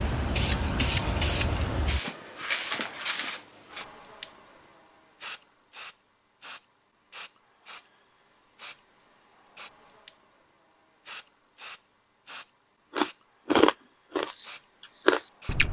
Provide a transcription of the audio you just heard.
(no speech)